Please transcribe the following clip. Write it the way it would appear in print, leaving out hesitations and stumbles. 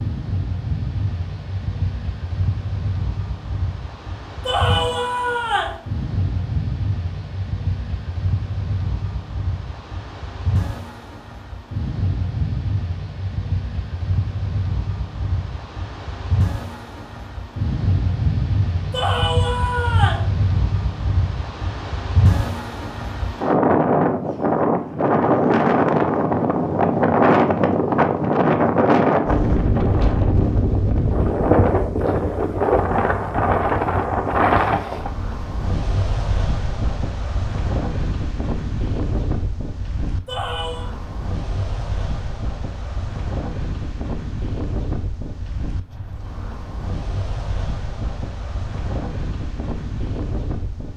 (no speech)